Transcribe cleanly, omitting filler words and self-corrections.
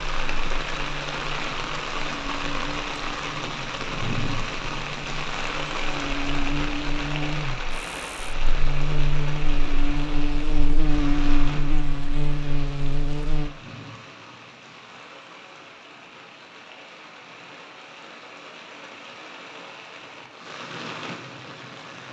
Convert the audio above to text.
(no speech)